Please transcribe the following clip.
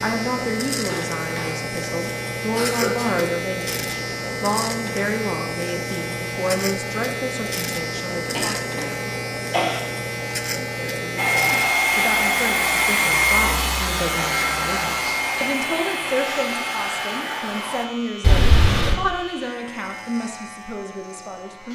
I have not the usual design in this epistle, nor will I borrow your language. Long, very long may it be, before a most dreadful circumstance shall make it possible. Without referring to different bodies, and does not I've been told that Sir Francis Austen, when 7 years old, bought on his own account and must be supposed with his father's permission.